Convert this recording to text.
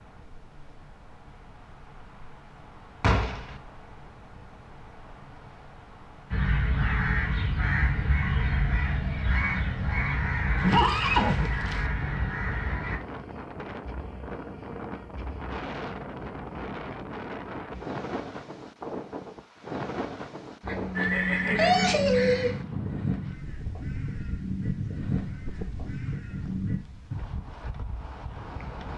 (no speech)